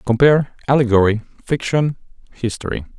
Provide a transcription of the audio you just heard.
Compare allegory, fiction, history.